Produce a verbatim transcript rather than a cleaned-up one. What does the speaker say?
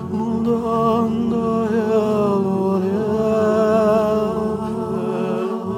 (no speech)